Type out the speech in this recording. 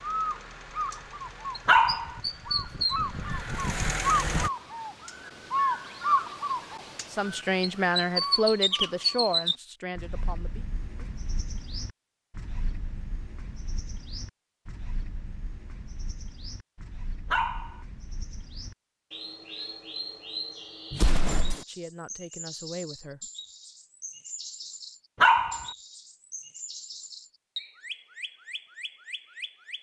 Some strange manner had floated to the shore and stranded upon the beach. She had not taken us away with her.